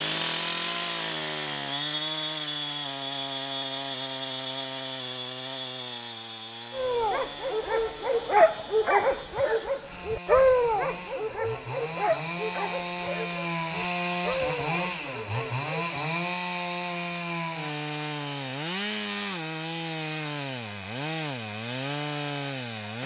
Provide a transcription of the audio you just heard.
(no speech)